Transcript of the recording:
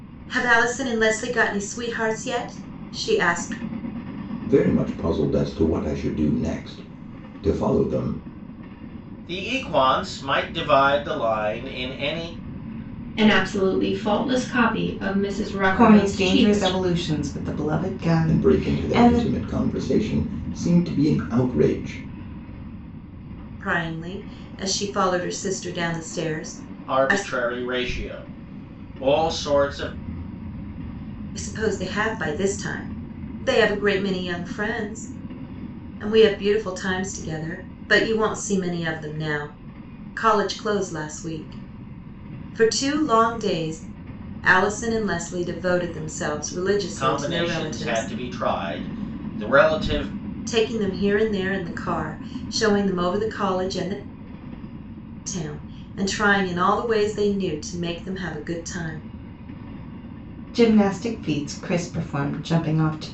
"Have Allison and Leslie got any sweethearts yet?" she asked. Very much puzzled as to what I should do next. To follow them. The equants might divide the line in an absolutely faultless copy of Mrs. Rockwell's dangerous evolutions with the beloved gun. And break into their intimate conversation seemed to be an outrage. Pryingly, as she followed her sister down the stairs. Arbitrary ratio. All sorts of... I suppose they have by this time. They have a great many young friends. And we have beautiful times together, but you won't see many of them now. College closed last week. For 2 long days, Allison and Leslie devoted themselves religiously to their relatives. Combinations had to be tried. The relative... taking them here and there in the car, showing them over the college and the town, and trying in all the ways they knew to make them have a good time. Gymnastic feats Chris performed jumping off